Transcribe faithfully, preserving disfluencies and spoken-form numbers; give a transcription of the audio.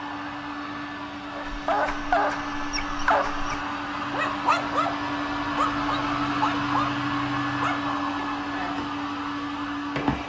(no speech)